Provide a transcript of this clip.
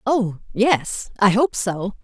Oh, yes, I hope so.